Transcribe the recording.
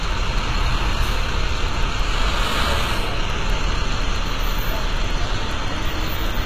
(no speech)